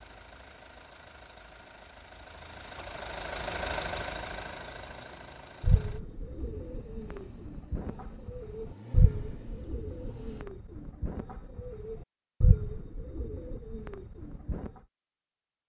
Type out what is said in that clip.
(no speech)